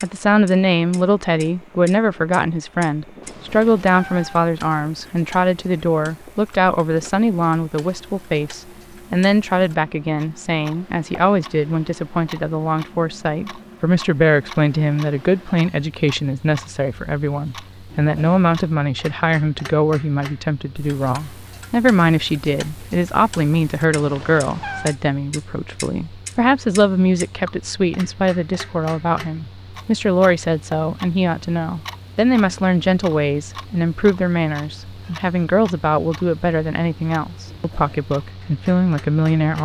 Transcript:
At the sound of the name, little Teddy, who had never forgotten his friend, struggled down from his father's arms and trotted to the door, looked out over the sunny lawn with a wistful face, and then trotted back again, saying, as he always did when disappointed at the longed-for sight, for Mr. Bear explained to him that a good plain education is necessary for everyone, and that no amount of money should hire him to go where he might be tempted to do wrong. "Never mind if she did. It is awfully mean to hurt a little girl," said Demi reproachfully. Perhaps his love of music kept it sweet in spite of the discord all about him. Mr. Lorry said so, and he ought to know. Then they must learn gentle ways and improve their manners, and having girls about will do it better than anything else. Pocketbook, and feeling like a millionaire